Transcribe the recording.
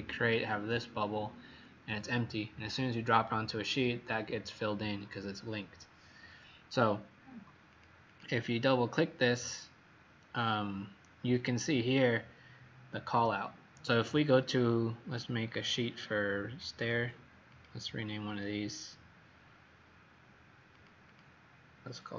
have this bubble and it's empty, and as soon as you drop it onto a sheet, that gets filled in because it's linked. So if you double click this, you can see here the call out. So if we go to, let's make a sheet for stair, let's rename one of these, let's call